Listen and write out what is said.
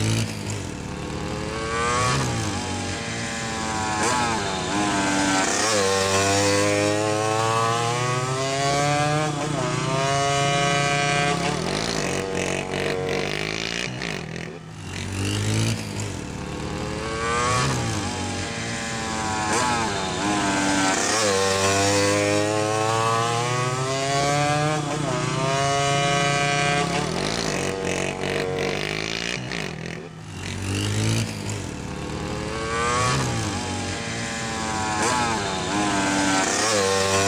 (no speech)